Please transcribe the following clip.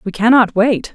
We cannot wait.